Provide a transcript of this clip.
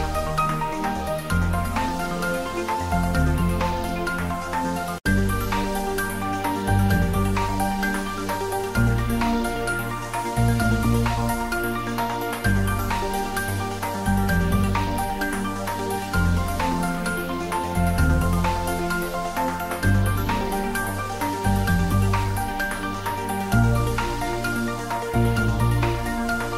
(no speech)